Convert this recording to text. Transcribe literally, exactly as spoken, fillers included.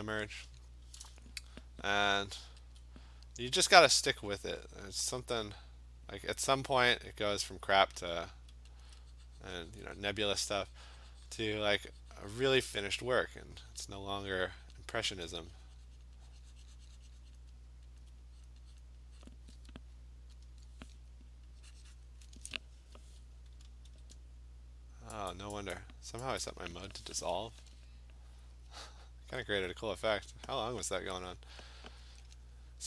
emerge. And you just gotta stick with it. It's something like at some point it goes from crap to and you know nebulous stuff to like a really finished work, and it's no longer impressionism. Oh, no wonder. Somehow I set my mode to dissolve. Kind of created a cool effect. How long was that going on?